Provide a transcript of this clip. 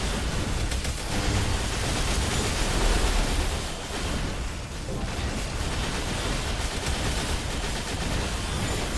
(no speech)